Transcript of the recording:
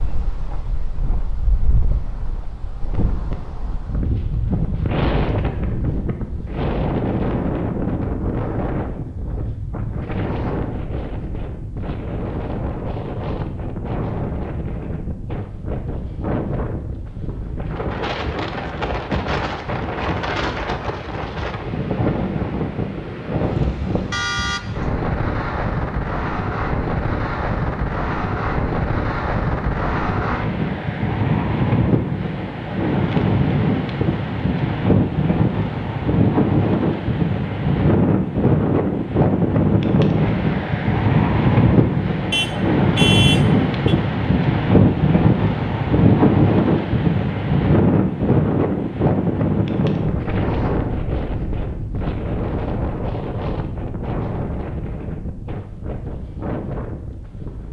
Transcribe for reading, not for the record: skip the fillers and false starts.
(no speech)